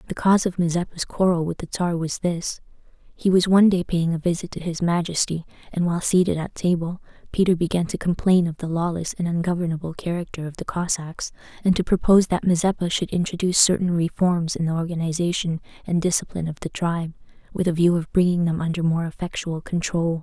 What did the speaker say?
The cause of Mazeppa's quarrel with the Tsar was this. He was one day paying a visit to His Majesty, and while seated at table, Peter began to complain of the lawless and ungovernable character of the Cossacks, and to propose that Mazeppa should introduce certain reforms in the organization and discipline of the tribe, with a view of bringing them under more effectual control.